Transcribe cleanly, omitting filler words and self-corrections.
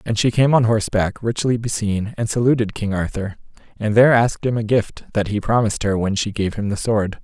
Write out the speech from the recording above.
And she came on horseback, richly beseen, and saluted King Arthur, and there asked him a gift that he promised her when she gave him the sword.